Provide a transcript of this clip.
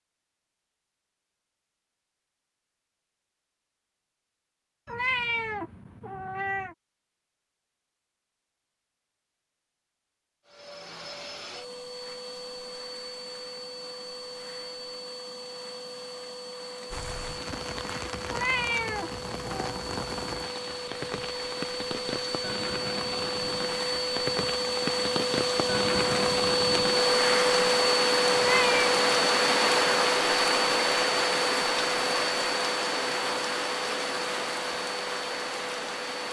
(no speech)